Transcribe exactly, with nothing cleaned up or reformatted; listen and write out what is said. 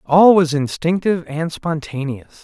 All was instinctive and spontaneous.